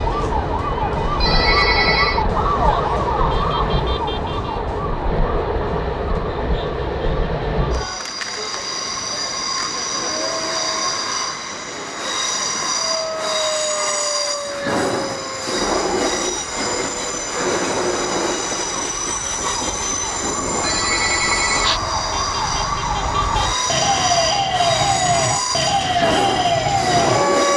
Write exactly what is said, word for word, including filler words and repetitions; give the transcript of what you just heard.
(no speech)